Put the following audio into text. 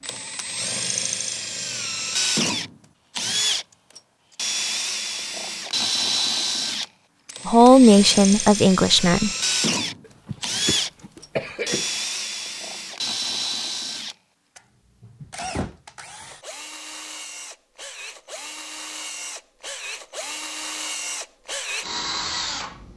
Whole nation of Englishmen.